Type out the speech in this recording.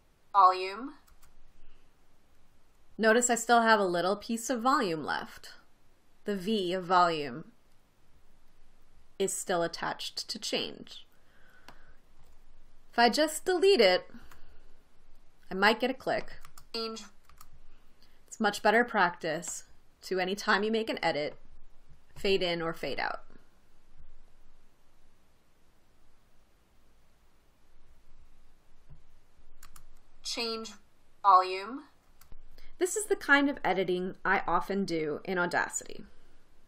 Volume. Notice I still have a little piece of volume left. The V of volume is still attached to change. If I just delete it, I might get a click. Change. It's much better practice to any time you make an edit, fade in or fade out. Change volume. This is the kind of editing I often do in Audacity.